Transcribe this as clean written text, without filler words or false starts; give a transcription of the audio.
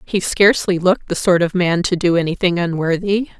He scarcely looked the sort of man to do anything unworthy.